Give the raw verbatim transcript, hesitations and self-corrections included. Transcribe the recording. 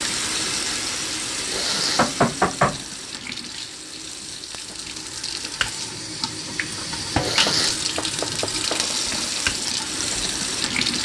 (no speech)